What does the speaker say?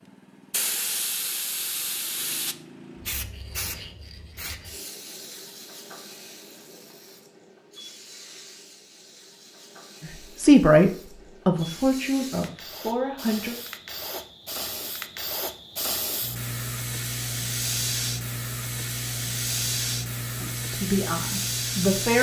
Seabright, of a fortune of 400. To be on the fair.